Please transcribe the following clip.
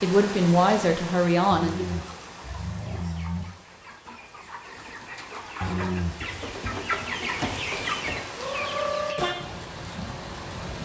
It would have been wiser to hurry on and...